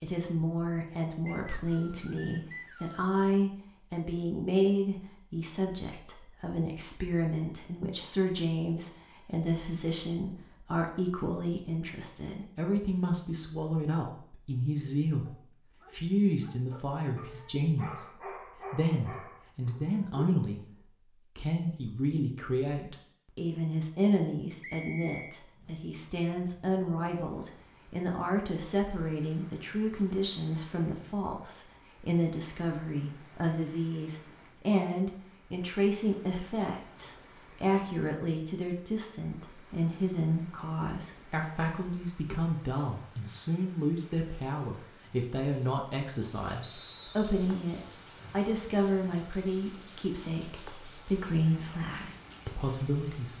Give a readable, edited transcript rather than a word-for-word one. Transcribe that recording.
it is more and more plain to me that I am being made the subject of an experiment in which Sir James and the physician are equally interested. Everything must be swallowed up in his zeal, fused in the fire of his genius. Then, and then only, can he really create. Even his enemies admit that he stands unrivaled in the art of separating the true conditions from the false in the discovery of disease, and in tracing effects accurately to their distant and hidden cause. Our faculties become dull and soon lose their power if they are not exercised. Opening it, I discover my pretty keepsake, the green flag. The possibilities